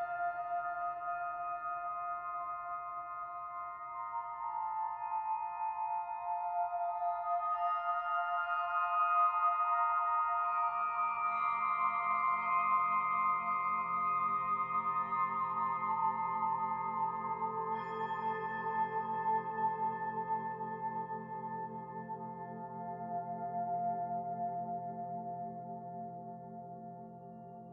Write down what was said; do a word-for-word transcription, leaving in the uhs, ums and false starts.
(no speech)